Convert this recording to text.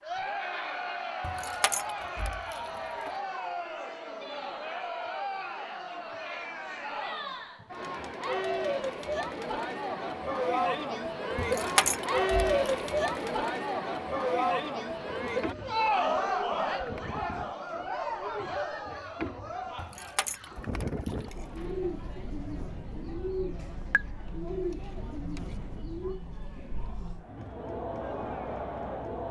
(no speech)